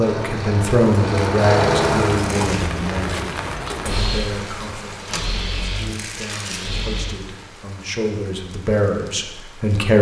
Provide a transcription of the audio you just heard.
Like had been thrown into the rags of the woman and man, and the bare coffin was moved down and hoisted on the shoulders of the bearers and carried